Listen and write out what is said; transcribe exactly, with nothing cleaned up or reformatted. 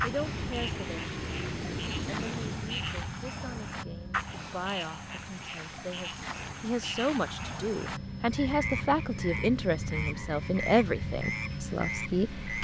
They don't care for them, and when he leaves his dishonest gains to buy off the contempt they have. He has so much to do, and he has the faculty of interesting himself in everything. Slavsky